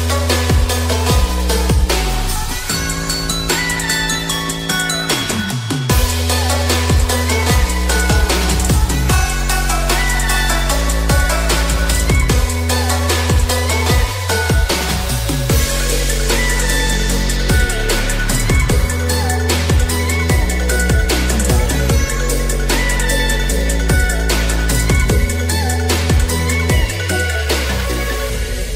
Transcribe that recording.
(no speech)